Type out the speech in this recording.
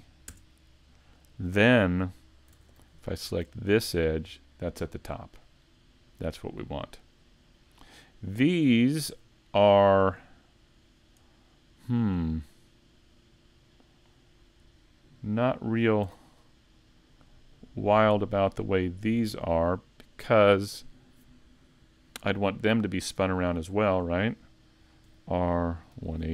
Then if I select this edge, that's at the top. That's what we want. These are not real wild about the way these are, because I'd want them to be spun around as well, right? R180.